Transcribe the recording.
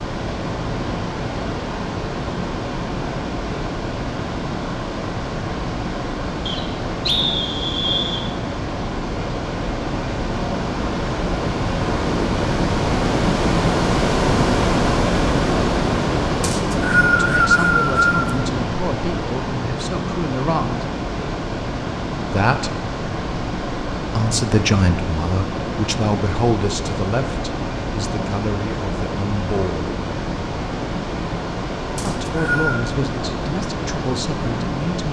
That, answered the giant mother, which thou beholdest to the left, is the gallery of the unborn. But, Lord Lawrence, was domestic trouble separate me to